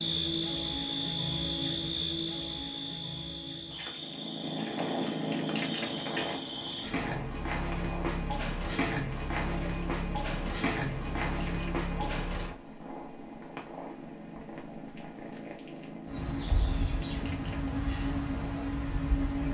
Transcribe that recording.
(no speech)